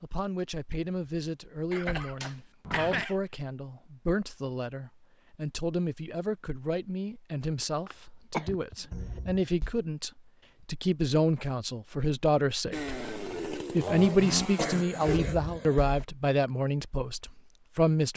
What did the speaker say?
upon which I paid him a visit early one morning, called for a candle, burnt the letter, and told him if he ever could write me and himself, to do it, and if he couldn't, to keep his own counsel for his daughter's sake. If anybody speaks to me, I'll leave the house. Arrived by that morning's post from Mr.